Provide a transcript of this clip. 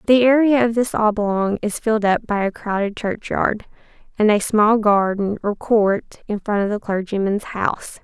The area of this oblong is filled up by a crowded churchyard and a small garden or court in front of the clergyman's house.